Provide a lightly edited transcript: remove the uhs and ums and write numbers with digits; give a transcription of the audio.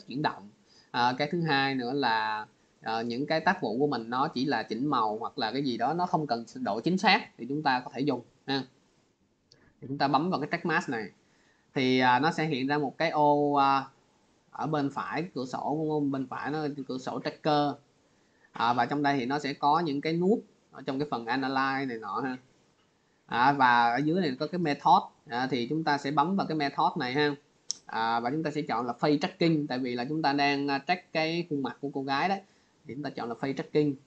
chuyển động. Cái thứ hai nữa là những cái tác vụ của mình nó chỉ là chỉnh màu hoặc là cái gì đó nó không cần độ chính xác thì chúng ta có thể dùng ha. Thì chúng ta bấm vào cái track mask này thì nó sẽ hiện ra một cái ô ở bên phải cửa sổ, bên phải nó cửa sổ tracker, và trong đây thì nó sẽ có những cái nút ở trong cái phần analyze này nọ ha. Và ở dưới này có cái method, thì chúng ta sẽ bấm vào cái method này ha. Và chúng ta sẽ chọn là face tracking, tại vì là chúng ta đang track cái khuôn mặt của cô gái đấy, thì chúng ta chọn là face tracking.